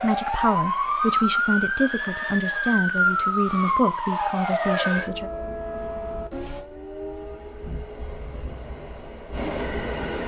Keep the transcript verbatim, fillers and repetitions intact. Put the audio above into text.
magic power, which we should find it difficult to understand were we to read in a book these conversations which are